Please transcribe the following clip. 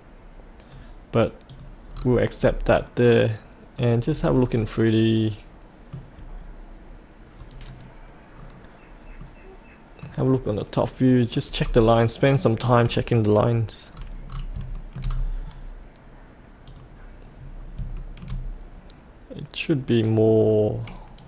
but we'll accept that there, and just have a look in 3D. Have a look on the top view, just check the lines, spend some time checking the lines. It should be more